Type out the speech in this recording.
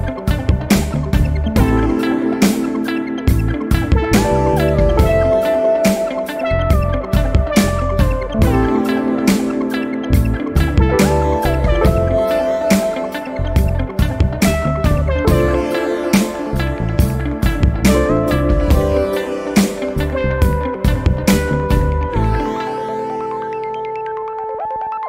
(no speech)